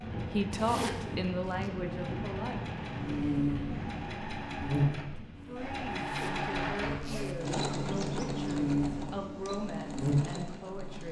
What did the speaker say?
He talked in the language of polite. Of romance and poetry.